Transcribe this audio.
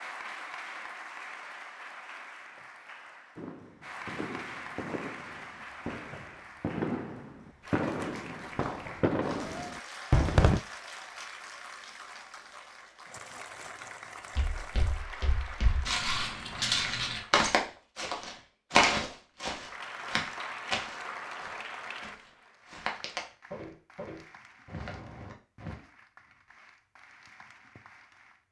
(no speech)